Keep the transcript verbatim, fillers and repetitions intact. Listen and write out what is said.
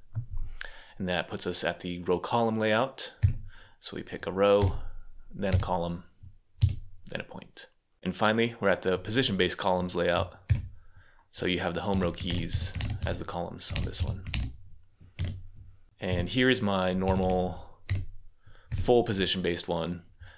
And that puts us at the row column layout. So we pick a row, then a column, then a point. And finally, we're at the position-based columns layout. So you have the home row keys as the columns on this one. And here is my normal full position-based one.